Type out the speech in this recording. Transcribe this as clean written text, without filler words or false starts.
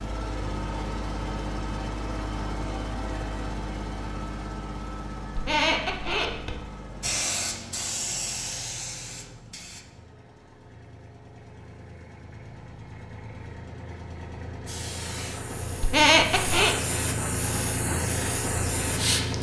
(no speech)